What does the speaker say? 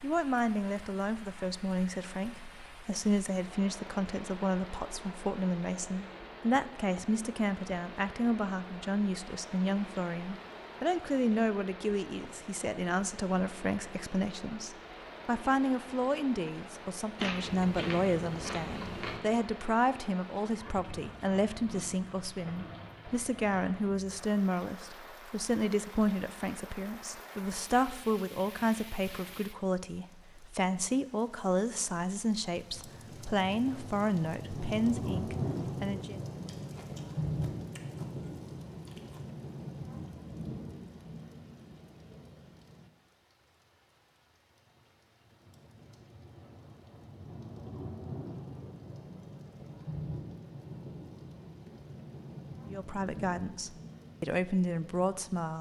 "You won't mind being left alone for the first morning," said Frank, as soon as they had finished the contents of one of the pots from Fortnum and Mason. "In that case, Mr. Camperdown, acting on behalf of John Eustace and young Florian." "I don't clearly know what a gilly is," he said in answer to one of Frank's explanations. By finding a flaw in deeds, or something which none but lawyers understand, they had deprived him of all his property and left him to sink or swim. Mr. Garron, who was a stern moralist, was certainly disappointed at Frank's appearance. It was stuffed full with all kinds of paper of good quality, fancy, all colours, sizes and shapes, plain, foreign note, pens, ink, and a gem. Your private guidance. It opened in a broad smile.